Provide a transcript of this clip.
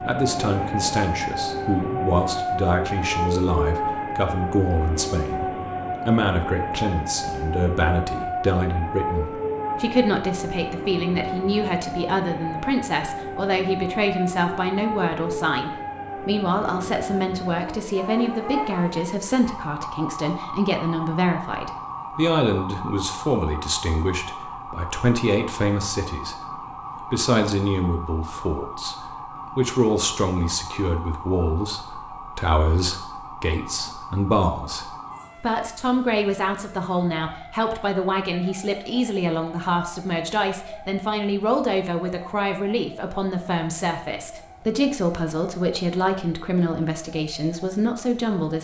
At this time Constantius, who, whilst Diocletian was alive, governed Gaul and Spain, a man of great clemency and urbanity, died in Britain. She could not dissipate the feeling that he knew her to be other than the princess, although he betrayed himself by no word or sign. Meanwhile, I'll set some men to work to see if any of the big garages have sent a car to Kingston and get the number verified. The island was formerly distinguished by 28 famous cities, besides innumerable forts, which were all strongly secured with walls, towers, gates, and bars. But Tom Gray was out of the hole now. Helped by the wagon, he slipped easily along the half-submerged ice, then finally rolled over with a cry of relief upon the firm surface. The jigsaw puzzle to which he had likened criminal investigations was not so jumbled as